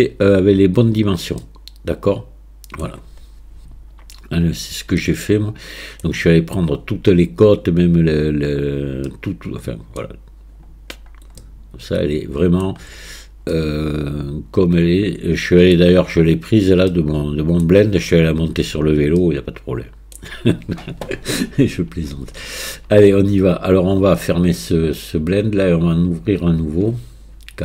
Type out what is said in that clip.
avec les bonnes dimensions. D'accord? Voilà. C'est ce que j'ai fait, moi. Donc, je suis allé prendre toutes les côtes, même enfin, voilà. Ça, elle est vraiment comme elle est. Je suis allé, d'ailleurs, je l'ai prise là de mon blend. Je suis allé la monter sur le vélo, il n'y a pas de problème. Je plaisante. Allez, on y va. Alors, on va fermer ce blend là et on va en ouvrir un nouveau.